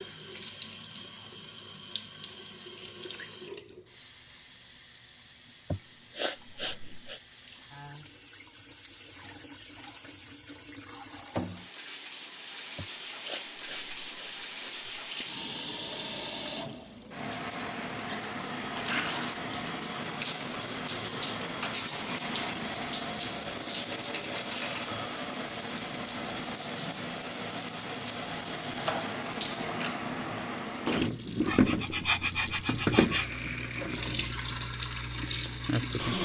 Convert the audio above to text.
That's okay.